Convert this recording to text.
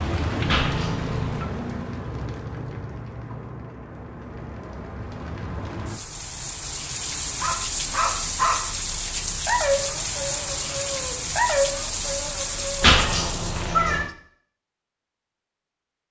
(no speech)